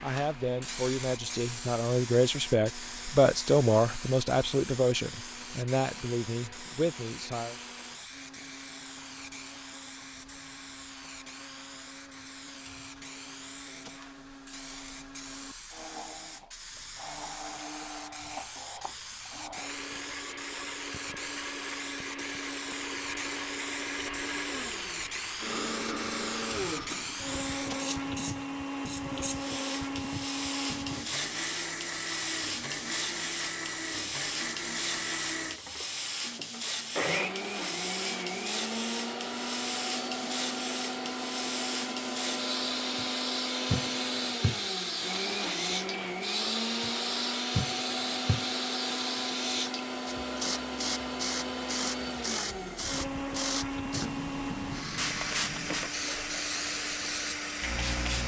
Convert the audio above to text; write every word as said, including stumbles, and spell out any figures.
I have been, for your majesty, not only the greatest respect, but still more, the most absolute devotion. And that, believe me, with me, sire.